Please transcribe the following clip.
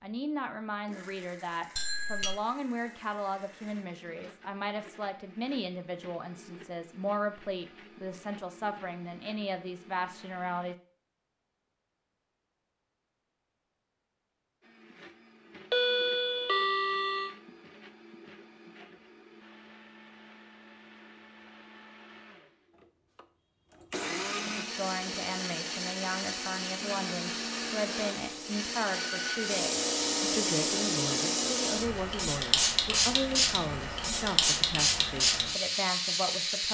I need not remind the reader that, from the long and weird catalog of human miseries, I might have selected many individual instances more replete with essential suffering than any of these vast generalities. Restoring to animation a young attorney of London who had been in charge for 2 days. Mr. Drake and the lawyer, and the other wanted lawyers, were utterly powerless to stop the catastrophe. In advance of what was supposed